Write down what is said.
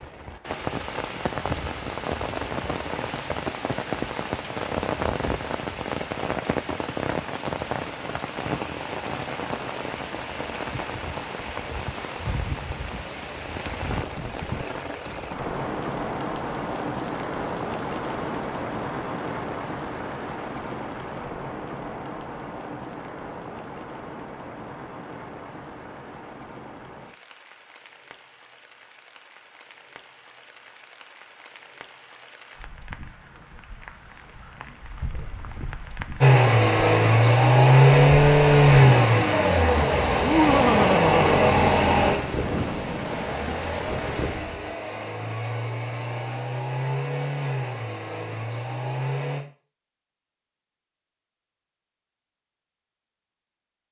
(no speech)